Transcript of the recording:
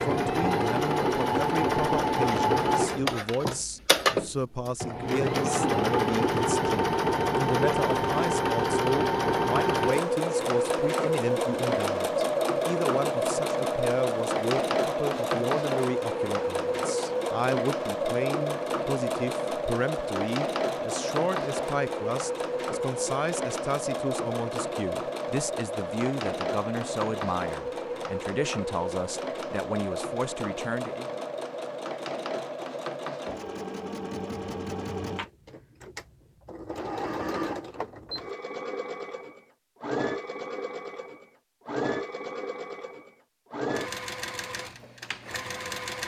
from 3 and for every proper occasion, you avoid surpassing clearness its key. In the matter of eyes also, my acquaintance was preeminently endowed. Either one of such a pair was worth a couple of the ordinary ocular eyes. I would be plain, positive, peremptory, as short as Pycroft, as concise as Tacitus or Montesquieu. This is the view that the governor so admired, and tradition tells us that when he was forced to return to England,